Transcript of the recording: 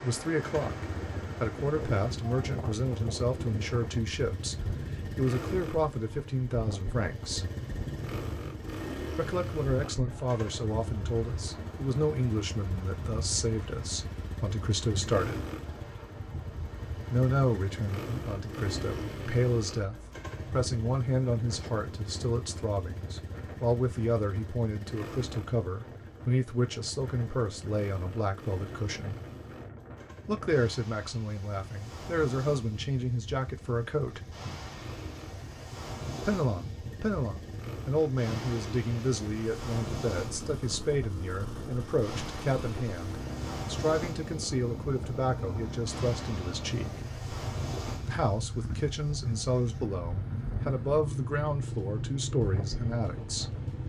It was 3 o'clock. At a quarter past, a merchant presented himself to insure 2 ships. It was a clear profit of 15,000 francs. Recollect what our excellent father so often told us. It was no Englishman that thus saved us. Monte Cristo started. No, no, returned Monte Cristo, pale as death, pressing one hand on his heart to still its throbbings, while with the other he pointed to a crystal cover, beneath which a silken purse lay on a black velvet cushion. "Look there," said Maximilian, laughing. "There is her husband changing his jacket for a coat." Penelon! Penelon! An old man who was digging busily at one of the beds stuck his spade in the earth and approached, cap in hand, striving to conceal a quid of tobacco he had just thrust into his cheek. The house, with kitchens and cellars below, had above the ground floor 2 stories and attics.